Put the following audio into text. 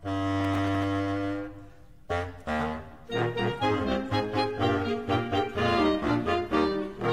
(no speech)